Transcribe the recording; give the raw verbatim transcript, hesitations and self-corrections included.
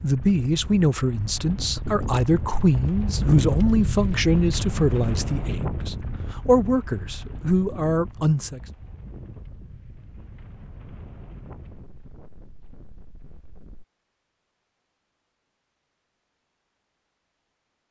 The bees, we know for instance, are either queens, whose only function is to fertilize the eggs, or workers, who are unsexed.